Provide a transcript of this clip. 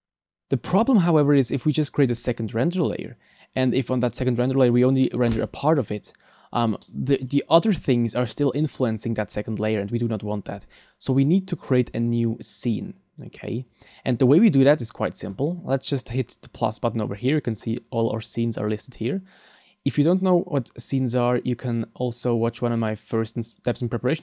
The problem, however, is if we just create a second render layer, and if on that second render layer we only render a part of it, the other things are still influencing that second layer, and we do not want that. So we need to create a new scene, okay? And the way we do that is quite simple. Let's just hit the plus button over here. You can see all our scenes are listed here. If you don't know what scenes are, you can also watch one of my first steps in preparation